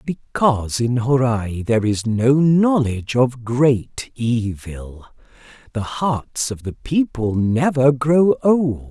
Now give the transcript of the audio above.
because in Horai there is no knowledge of great evil. The hearts of the people never grow old.